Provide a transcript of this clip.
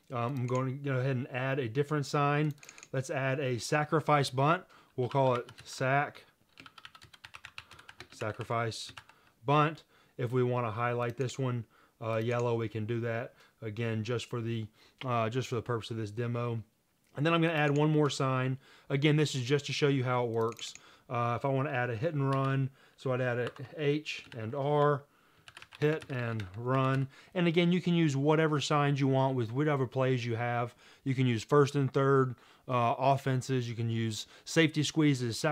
I'm going to go ahead and add a different sign. Let's add a sacrifice bunt. We'll call it sacrifice bunt. If we want to highlight this one yellow, we can do that. Again, just for the purpose of this demo. And then I'm going to add one more sign. Again, this is just to show you how it works. If I want to add a hit and run, so I'd add a H and R, hit and run. And again, you can use whatever signs you want with whatever plays you have. You can use first and third offenses. You can use safety squeezes,